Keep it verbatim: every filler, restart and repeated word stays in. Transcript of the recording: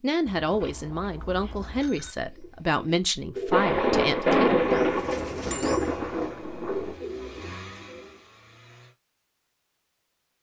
Nan had always in mind what Uncle Henry said about mentioning fire to Aunt Kate.